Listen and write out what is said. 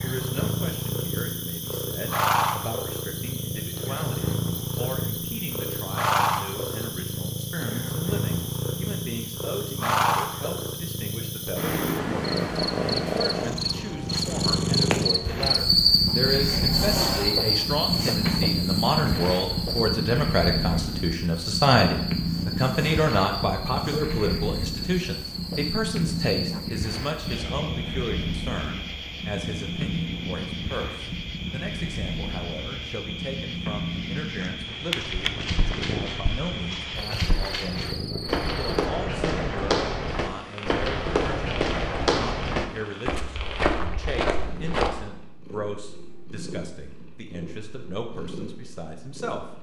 There is no question here, it may be said, about restricting individuality or impeding the trial of new and original experiments in living. Human beings owe to each other help to distinguish the better and encouragement to choose the former and avoid the latter. There is confessedly a strong tendency in the modern world towards a democratic constitution of society, accompanied or not by popular political institutions. A person's taste is as much his own peculiar concern as his opinion or his purse. The next example, however, shall be taken from the interference with liberty, which has by no means passed all danger. All of Southern Europe on a very irreligious, chaste, indecent, gross, disgusting, the interest of no persons besides himself.